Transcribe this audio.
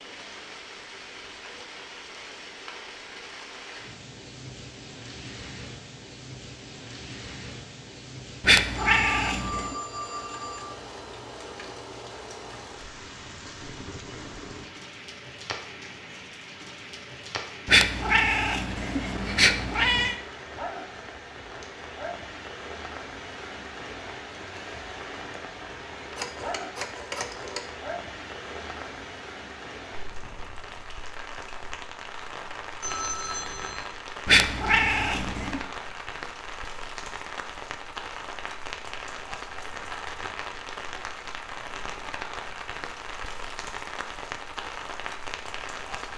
(no speech)